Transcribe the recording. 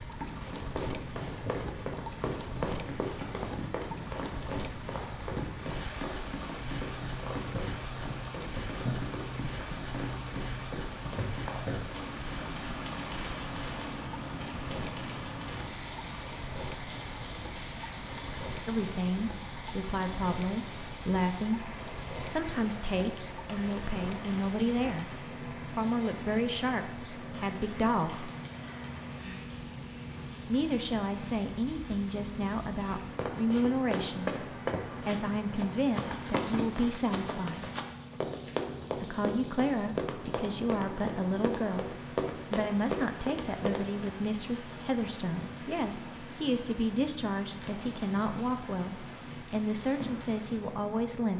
Everything, replied Pablo, laughing. Sometimes take and no pay and nobody there. Farmer looked very sharp. Had big dog. Neither shall I say anything just now about remuneration, as I am convinced that you will be satisfied. I call you Clara because you are but a little girl, but I must not take that liberty with Mistress Heatherstone. Yes, he is to be discharged as he cannot walk well, and the surgeon says he will always limp.